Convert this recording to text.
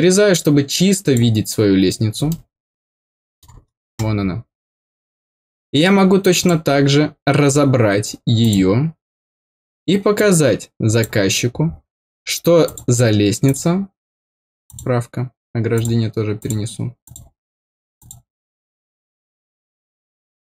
Срезаю, чтобы чисто видеть свою лестницу. Вон она. И я могу точно так же разобрать ее и показать заказчику, что за лестница. Правка. Ограждение тоже перенесу.